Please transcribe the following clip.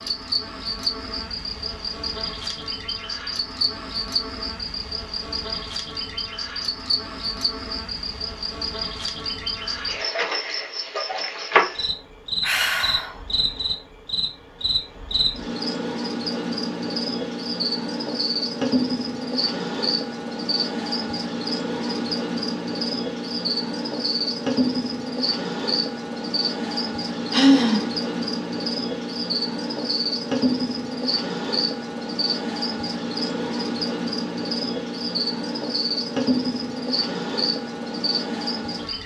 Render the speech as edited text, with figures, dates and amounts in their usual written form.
(no speech)